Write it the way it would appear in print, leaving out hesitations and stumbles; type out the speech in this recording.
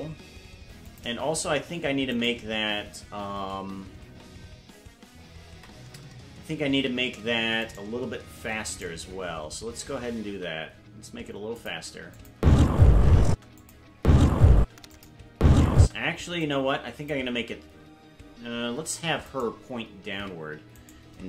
And also, I think I need to make that, a little bit faster as well. So let's go ahead and do that. Let's make it a little faster. Yes. Actually, you know what? I think I'm going to make it... let's have her point downward.